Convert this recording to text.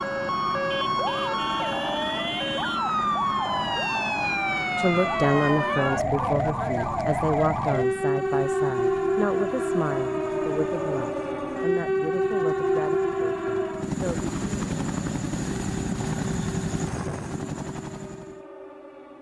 To look down on the ferns before her feet as they walked on side by side, not with a smile, but with a blush, and that beautiful look of gratification filled his